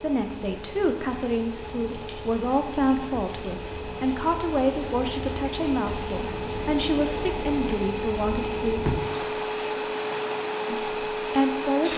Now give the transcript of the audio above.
The next day, too, Catherine's food was all found fault with, and caught away before she could touch a mouthful, and she was sick and giddy for want of sleep. And so it